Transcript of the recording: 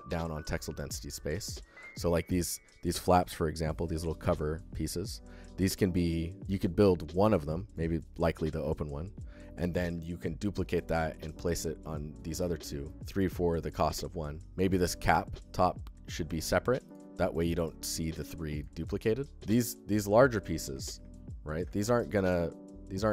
down on textile density space. So like these flaps, for example, these little cover pieces, these can be, you could build one of them, maybe likely the open one, and then you can duplicate that and place it on these other 2, 3 for the cost of 1. Maybe this cap top should be separate. That way you don't see the 3 duplicated. These larger pieces, right? These aren't